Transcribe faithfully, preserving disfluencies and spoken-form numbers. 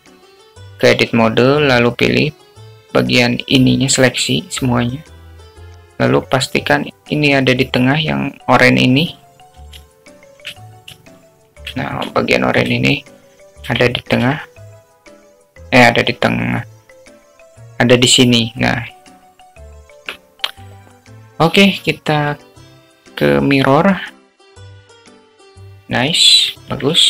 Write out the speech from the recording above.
ke edit mode, lalu pilih bagian ininya, seleksi semuanya, lalu pastikan ini ada di tengah yang oranye ini. Nah, bagian oranye ini ada di tengah, eh ada di tengah, ada di sini. Nah, oke, kita ke mirror. Nice, bagus.